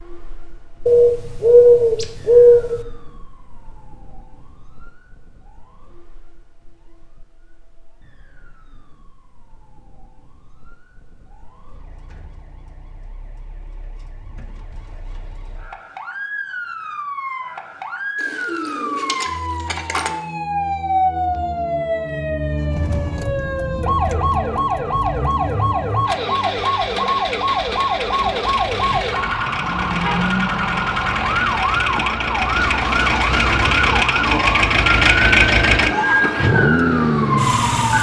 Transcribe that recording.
(no speech)